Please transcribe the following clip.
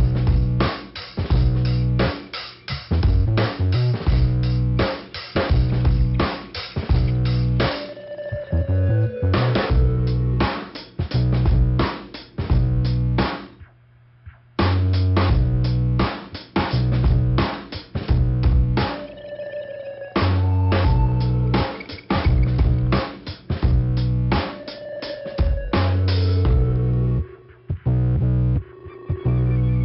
(no speech)